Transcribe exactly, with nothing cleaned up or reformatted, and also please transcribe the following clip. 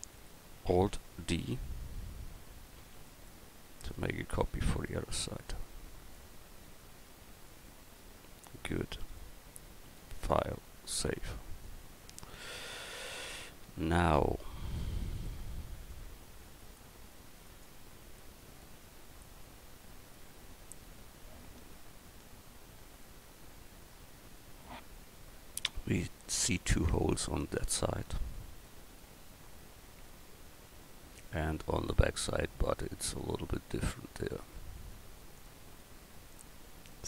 Alt D to make a copy for the other side. Good. File, save. Now we see two holes on that side and on the back side, but it's a little bit different there.